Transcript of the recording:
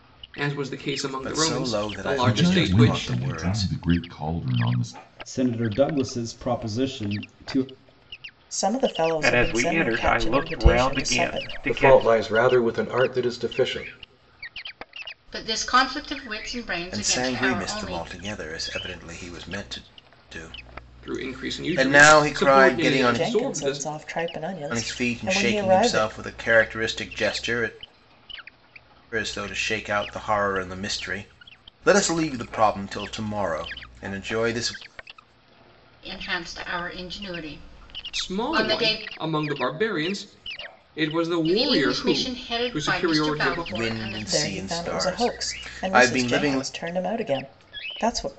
as was the case among the Romans, the largest state which... the great cauldron on this. Senator Douglas's proposition to... Some of the fellows and as we entered, I looked round again. The fault lies rather with an art that is deficient. But this conflict of wits and brains against power only... And Sangree missed them altogether, as evidently he was meant to do. Through increase in usury. And now he cried, getting on his feet and shaking himself with a characteristic gesture, as though to shake out the horror and the mystery. Let us leave the problem till tomorrow, and enjoy this... enhanced our ingenuity. Smaller one, among the barbarians, it was the warrior who superiority of wind and sea and stars. That was a hoax, and Mrs. Jennings turned him out again. That's what...